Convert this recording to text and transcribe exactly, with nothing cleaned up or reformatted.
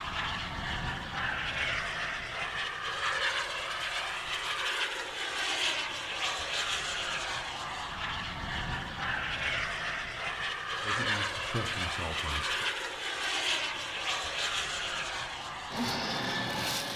Even ask to trust himself on